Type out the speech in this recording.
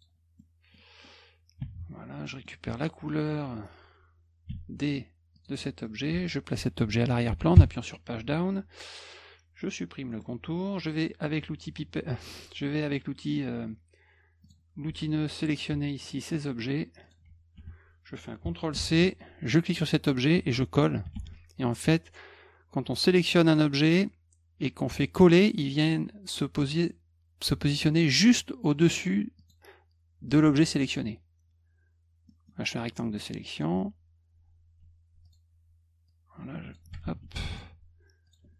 Voilà, je récupère la couleur D de cet objet, je place cet objet à l'arrière-plan en appuyant sur Page Down, je supprime le contour, je vais avec l'outil Glutineux sélectionner ici ces objets, je fais un CTRL-C, je clique sur cet objet et je colle. Et en fait, quand on sélectionne un objet et qu'on fait coller, il vient se positionner juste au-dessus de l'objet sélectionné. Là, je fais un rectangle de sélection. Voilà, hop.